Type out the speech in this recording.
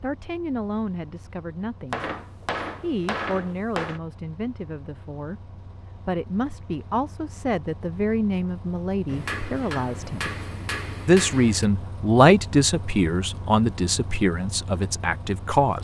D'Artagnan alone had discovered nothing. He, ordinarily the most inventive of the four, but it must be also said that the very name of Milady paralyzed him. For this reason, light disappears on the disappearance of its active cause.